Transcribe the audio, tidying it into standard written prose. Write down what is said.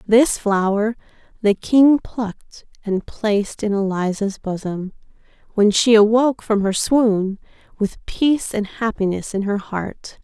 This flower the king plucked and placed in Eliza's bosom. When she awoke from her swoon, with peace and happiness in her heart,